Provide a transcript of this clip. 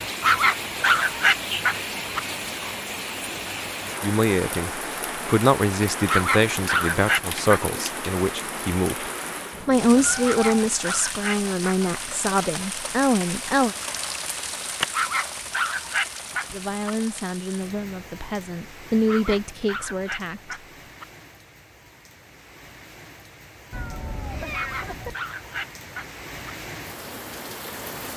Humiliating, could not resist the temptations of the bachelor circles in which he moved. My own sweet little mistress sprang on my neck, sobbing, "Ellen, Ellen!" The violin sounded in the room of the peasant. The newly baked cakes were attacked.